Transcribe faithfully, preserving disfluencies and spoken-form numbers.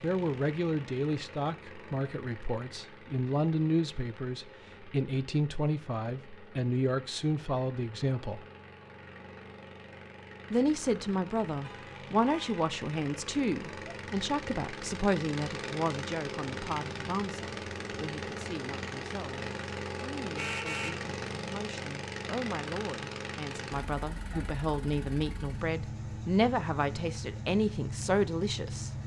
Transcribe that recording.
There were regular daily stock market reports in London newspapers in eighteen twenty-five, and New York soon followed the example. Then he said to my brother, "Why don't you wash your hands too?" And Schacabac, supposing that it was a joke on the part of the bouncer, though he could see not himself, "Oh my lord," answered my brother, who beheld neither meat nor bread, "never have I tasted anything so delicious."